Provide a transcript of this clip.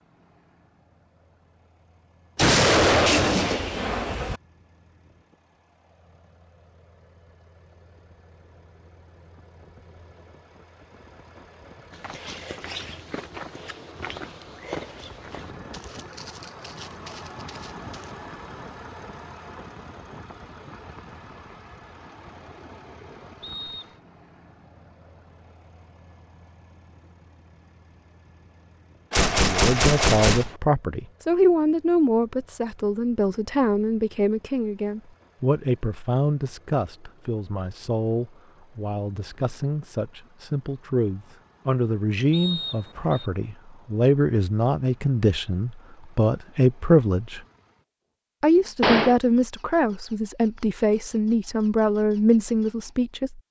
That's all the property. So he wanted no more, but settled and built a town and became a king again. What a profound disgust fills my soul while discussing such simple truths. Under the regime of property, labor is not a condition, but a privilege. I used to think that of Mr. Krauss, with his empty face and neat umbrella and mincing little speeches.